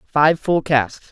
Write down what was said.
5 full casts.